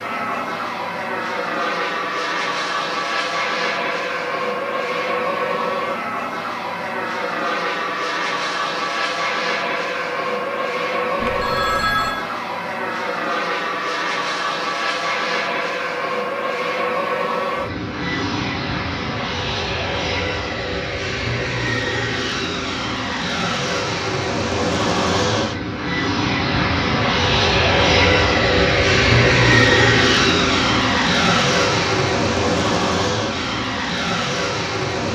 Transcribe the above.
(no speech)